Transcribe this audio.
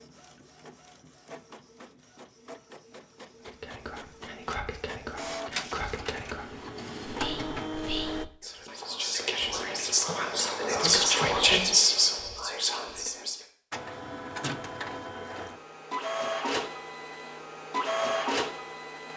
(no speech)